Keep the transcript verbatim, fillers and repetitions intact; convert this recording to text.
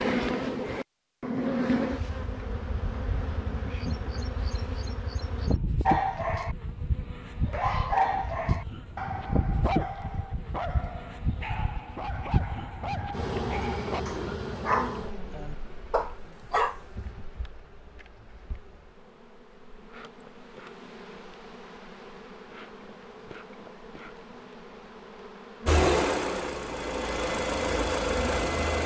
(no speech)